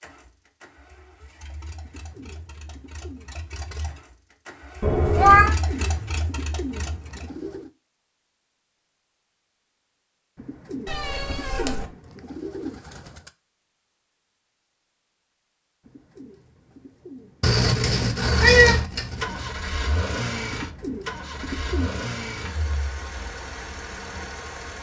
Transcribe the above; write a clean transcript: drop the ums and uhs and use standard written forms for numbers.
(no speech)